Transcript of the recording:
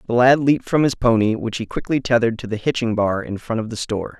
The lad leaped from his pony, which he quickly tethered to the hitching bar in front of the store.